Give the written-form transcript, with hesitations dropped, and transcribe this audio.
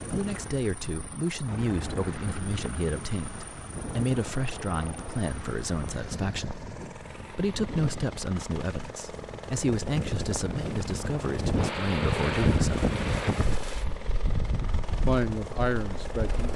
For the next day or two, Lucian mused over the information he had obtained, and made a fresh drawing of the plan for his own satisfaction. But he took no steps on this new evidence, as he was anxious to submit his discoveries to Miss Vrain before doing so. Playing with iron, Specky.